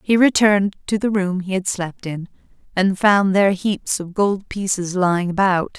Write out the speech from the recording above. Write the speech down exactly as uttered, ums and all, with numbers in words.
He returned to the room he had slept in, and found there heaps of gold pieces lying about.